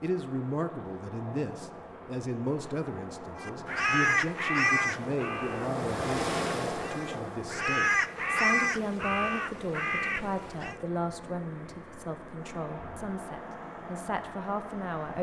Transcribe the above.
It is remarkable that in this, as in most other instances, the objection which is made will lie against the constitution of this state. Sounded the unbarring of the door that deprived her of the last remnant of self-control. Sunset, and sat for half an hour